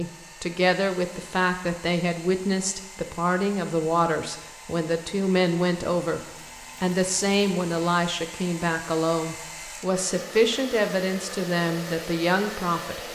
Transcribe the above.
together with the fact that they had witnessed the parting of the waters when the two men went over, and the same when Elisha came back alone, was sufficient evidence to them that the young prophet